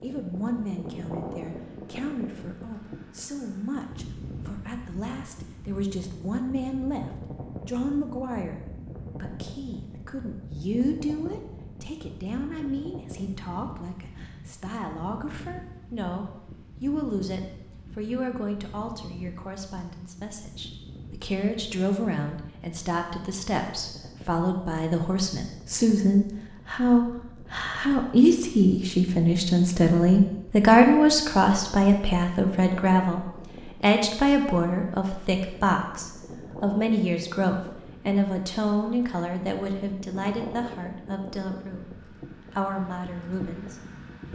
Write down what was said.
Even one man counted there counted for so much, for at the last there was just one man left, John McGuire. But Keith, couldn't you do it? Take it down, I mean, as he talked like a stylographer? No, you will lose it, for you are going to alter your correspondence message. The carriage drove around and stopped at the steps, followed by the horseman. Susan, how is he? She finished unsteadily. The garden was crossed by a path of red gravel, edged by a border of thick box, of many years' growth, and of a tone and color that would have delighted the heart of Delarue, our modern Rubens.